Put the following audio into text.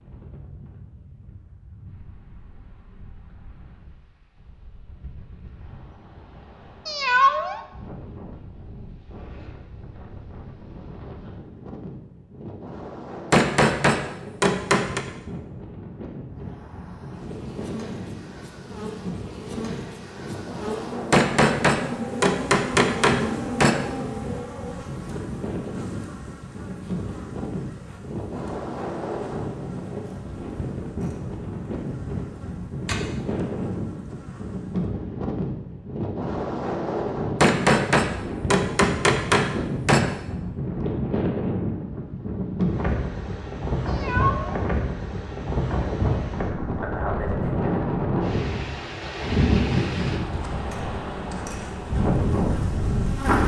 (no speech)